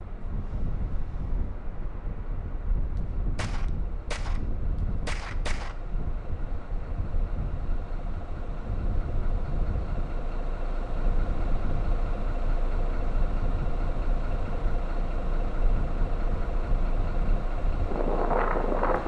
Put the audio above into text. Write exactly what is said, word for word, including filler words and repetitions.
(no speech)